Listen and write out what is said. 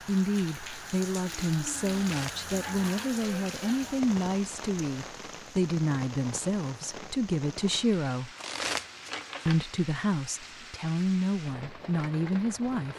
Indeed, they loved him so much that whenever they had anything nice to eat, they denied themselves to give it to Shiro. And to the house, telling no one, not even his wife,